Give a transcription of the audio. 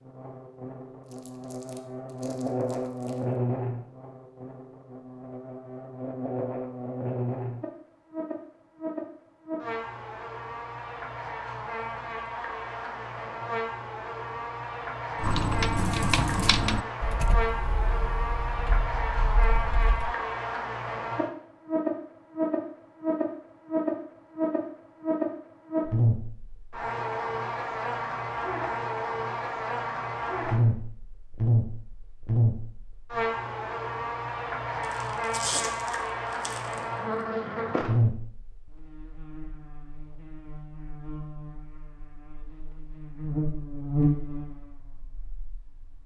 (no speech)